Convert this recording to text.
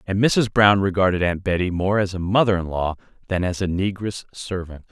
and Mrs. Brown regarded Aunt Betty more as a mother-in-law than as a negress servant.